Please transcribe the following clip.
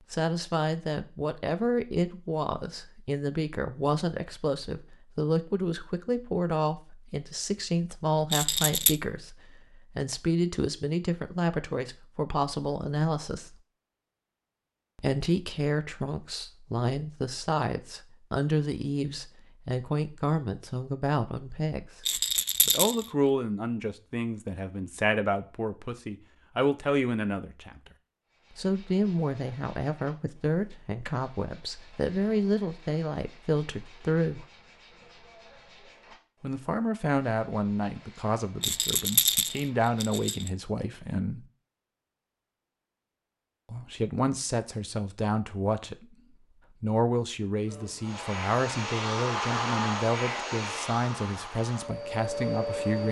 Satisfied that whatever it was in the beaker wasn't explosive, the liquid was quickly poured off into 16 small half-pint beakers and speeded to as many different laboratories for possible analysis. Antique hair trunks lined the sides, under the eaves, and quaint garments hung about on pegs. But all the cruel and unjust things that have been said about poor Pussy, I will tell you in another chapter. So dim were they, however, with dirt and cobwebs, that very little daylight filtered through. When the farmer found out one night the cause of the disturbance, he came down and awakened his wife, and she at once sets herself down to watch it. Nor will she raise the siege for hours until the little gentleman in velvet gives signs of his presence by casting up a few